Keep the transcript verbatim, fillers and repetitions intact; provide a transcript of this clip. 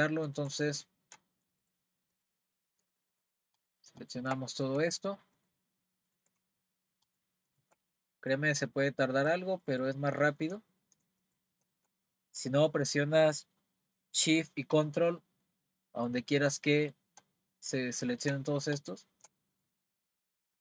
Entonces seleccionamos todo esto. Créeme, se puede tardar algo, pero es más rápido. Si no, presionas Shift y Control a donde quieras que se seleccionen todos estos.